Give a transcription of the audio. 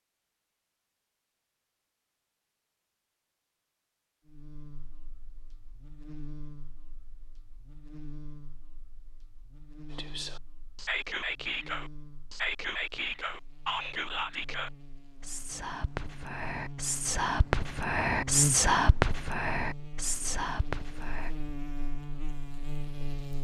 Subver.